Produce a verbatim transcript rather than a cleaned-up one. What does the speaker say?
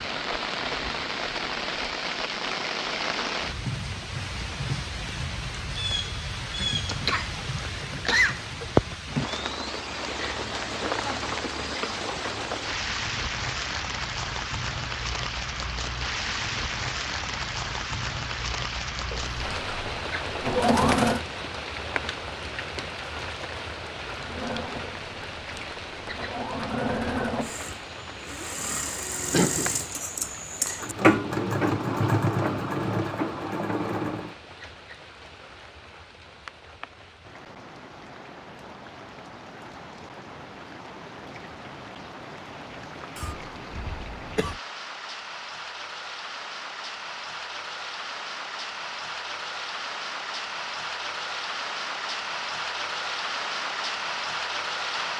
(no speech)